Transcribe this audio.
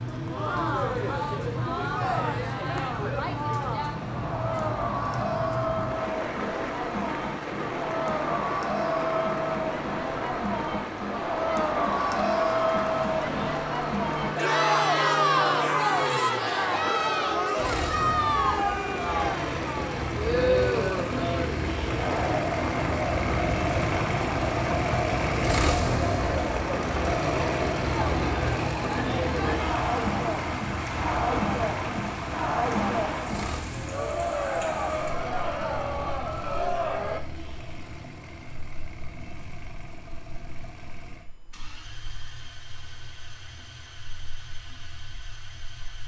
(no speech)